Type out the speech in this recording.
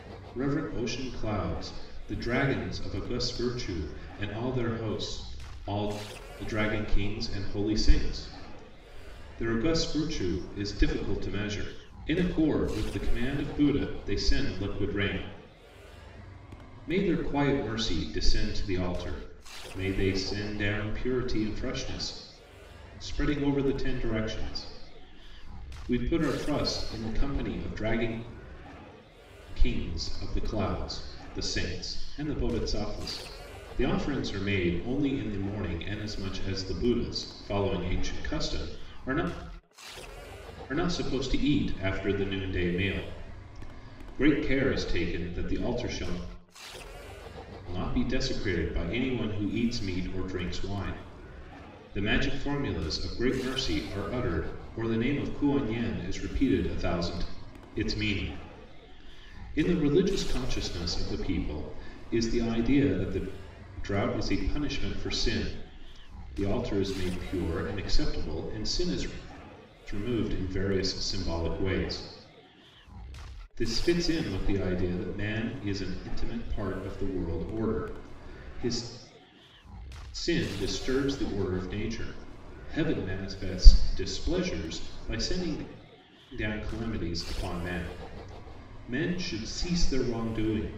Reverent ocean clouds, the dragons of august virtue, and all their hosts, all the dragon kings and holy saints. Their august virtue is difficult to measure. In accord with the command of Buddha, they send liquid rain. May their quiet mercy descend to the altar. May they send down purity and freshness, spreading over the 10 directions. We put our trust in the company of dragon kings of the clouds, the saints, and the bodhisattvas. The offerings are made only in the morning, and as much as the Buddhas, following ancient custom, are not supposed to eat after the noonday meal. Great care is taken that the altar shall not be desecrated by anyone who eats meat or drinks wine. The magic formulas of great mercy are uttered, or the name of Kuan Yin is repeated 1,000. Its meaning. In the religious consciousness of the people is the idea that the drought is a punishment for sin. The altar is made pure and acceptable, and sin is removed in various symbolic ways. This fits in with the idea that man is an intimate part of the world order. His sin disturbs the order of nature. Heaven manifests displeasures by sending down calamities upon man. Men should cease their wrongdoing